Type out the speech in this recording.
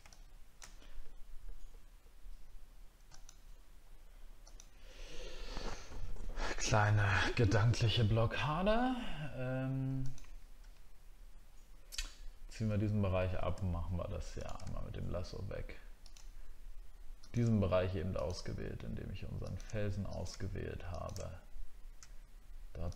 Kleine gedankliche Blockade. Ziehen wir diesen Bereich ab und machen wir das ja einmal mit dem Lasso weg. Diesen Bereich eben ausgewählt, indem ich unseren Felsen ausgewählt habe. Dort